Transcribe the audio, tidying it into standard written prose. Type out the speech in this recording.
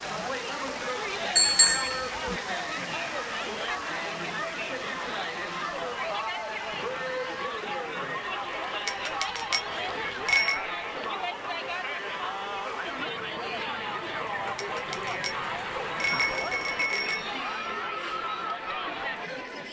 (no speech)